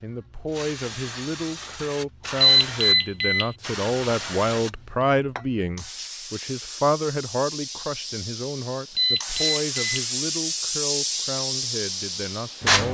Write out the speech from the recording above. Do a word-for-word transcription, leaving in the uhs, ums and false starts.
In the poise of his little curl-crowned head did there not sit all that wild pride of being, which his father had hardly crushed in his own heart? The poise of his little curl-crowned head did there not sit all